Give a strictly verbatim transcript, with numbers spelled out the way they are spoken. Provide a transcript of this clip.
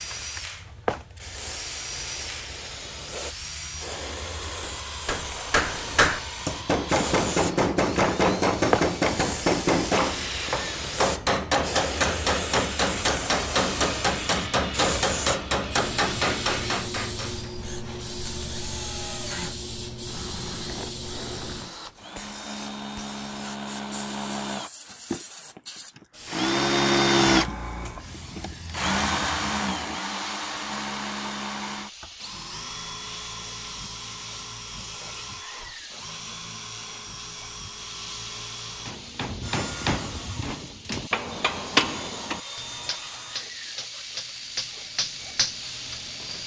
(no speech)